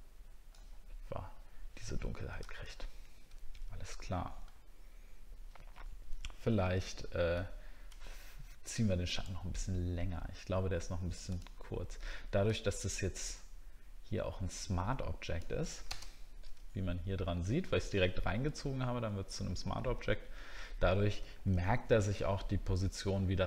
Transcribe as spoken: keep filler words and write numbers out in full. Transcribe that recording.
etwa diese Dunkelheit kriegt. Alles klar. Vielleicht äh, ziehen wir den Schatten noch ein bisschen länger. Ich glaube, der ist noch ein bisschen kurz. Dadurch, dass das jetzt hier auch ein Smart Object ist, wie man hier dran sieht, weil ich es direkt reingezogen habe, dann wird es zu einem Smart Object. Dadurch merkt er sich auch die Position, wie das